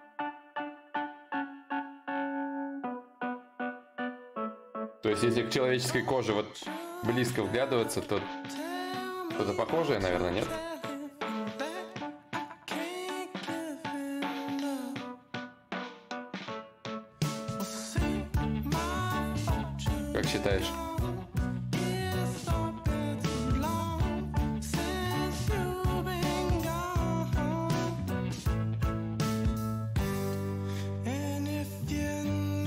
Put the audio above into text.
То есть, если к человеческой коже вот близко вглядываться, то что-то похожее, наверное, нет? Как считаешь?